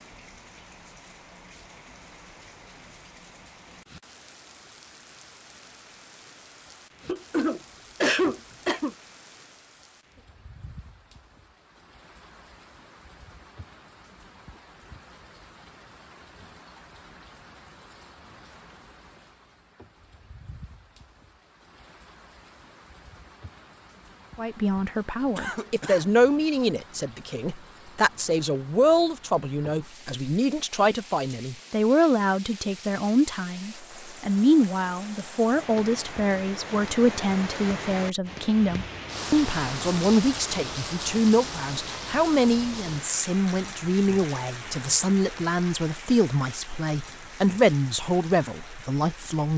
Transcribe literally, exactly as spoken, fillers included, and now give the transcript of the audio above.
Quite beyond her power. If there's no meaning in it, said the king, that saves a world of trouble, you know, as we needn't try to find any. They were allowed to take their own time, and meanwhile the four oldest fairies were to attend to the affairs of the kingdom. Ten pounds on one week's taking from two milk cows. How many? And Sim went dreaming away to the sunlit lands where the field mice play, and wrens hold revel the lifelong